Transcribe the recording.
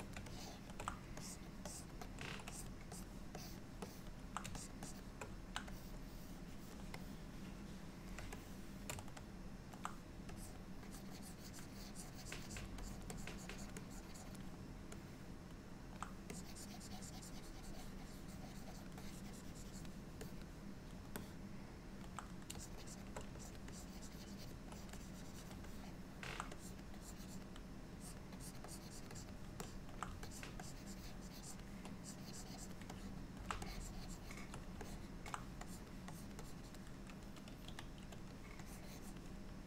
(no speech)